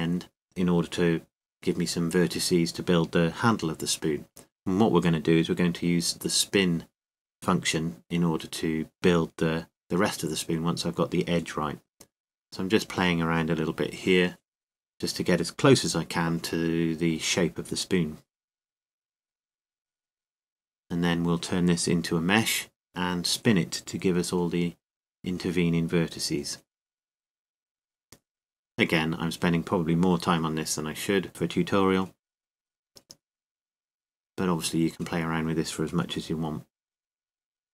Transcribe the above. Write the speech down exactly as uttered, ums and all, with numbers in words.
end in order to give me some vertices to build the handle of the spoon. And what we're going to do is we're going to use the spin function in order to build the, the rest of the spoon once I've got the edge right. So I'm just playing around a little bit here just to get as close as I can to the shape of the spoon. And then we'll turn this into a mesh and spin it to give us all the intervening vertices. Again, I'm spending probably more time on this than I should for a tutorial, but obviously you can play around with this for as much as you want.